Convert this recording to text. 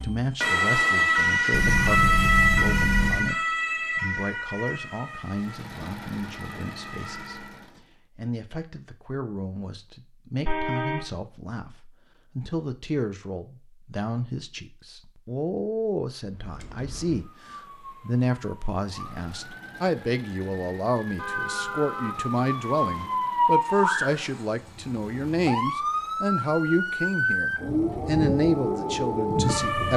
To match the rest of the furniture, the carpet is woven on it in bright colors, all kinds of romping children's faces. And the effect of the queer room was to make Tom himself laugh until the tears rolled down his cheeks. "Oh," said Tot, "I see." Then after a pause he asked, "I beg you will allow me to escort you to my dwelling, but first I should like to know your names and how you came here," and enabled the children to see